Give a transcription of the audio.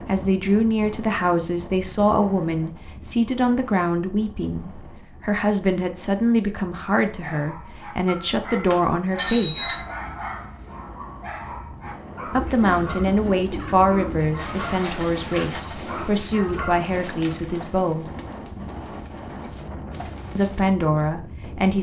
As they drew near to the houses, they saw a woman seated on the ground weeping. Her husband had suddenly become hard to her and had shut the door on her face. Up the mountain and away to far rivers the centaurs raced, pursued by Heracles with his bow. Of Pandora, and he